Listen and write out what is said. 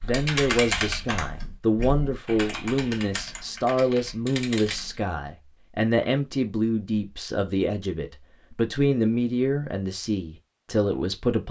Then there was the sky, the wonderful, luminous, starless, moonless sky, and the empty blue deeps of the edge of it, between the meteor and the sea, till it was put upon